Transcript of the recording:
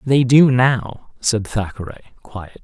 "They do now," said Thackeray, quiet.